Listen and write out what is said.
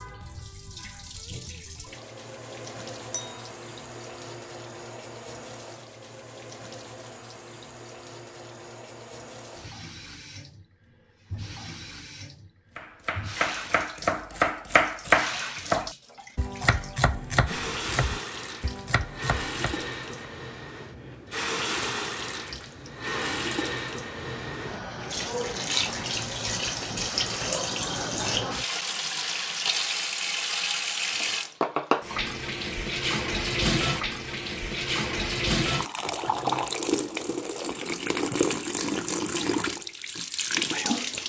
(no speech)